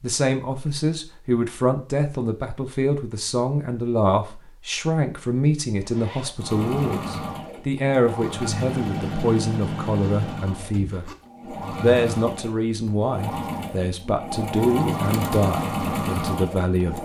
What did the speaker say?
The same officers who would front death on the battlefield with a song and a laugh shrank from meeting it in the hospital wards, the air of which was heavy with the poison of cholera and fever. Theirs not to reason why, theirs but to do and die into the valley of